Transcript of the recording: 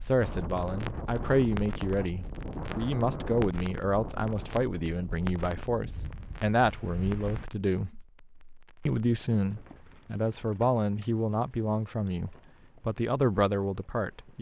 Sir, said Balin, I pray you make you ready, for ye must go with me, or else I must fight with you and bring you by force, and that were me loath to do. I meet with you soon, and as for Balin, he will not be long from you, but the other brother will depart.